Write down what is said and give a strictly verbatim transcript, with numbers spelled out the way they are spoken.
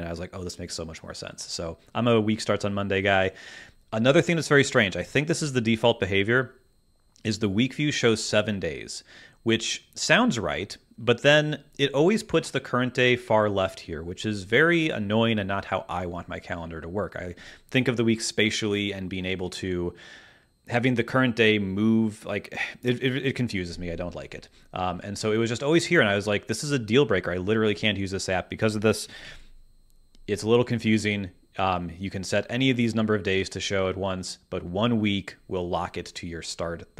And I was like, oh, this makes so much more sense. So I'm a week starts on Monday guy. Another thing that's very strange, I think this is the default behavior, is the week view shows seven days, which sounds right, but then it always puts the current day far left here, which is very annoying and not how I want my calendar to work. I think of the week spatially and being able to having the current day move, like it, it, it confuses me. I don't like it. Um, and so it was just always here. And I was like, this is a deal breaker. I literally can't use this app because of this. It's a little confusing. Um, you can set any of these number of days to show at once, but one week will lock it to your start